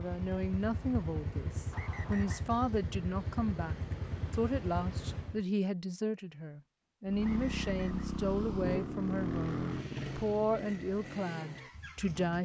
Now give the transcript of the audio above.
knowing nothing of all this, when his father did not come back, thought at last that he had deserted her, and in her shame stole away from her home, poor and ill clad, to die